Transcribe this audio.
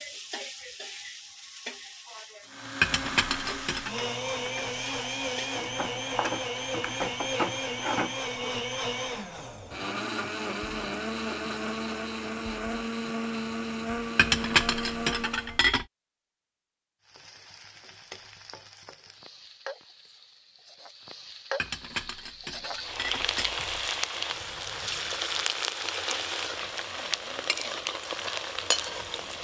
(no speech)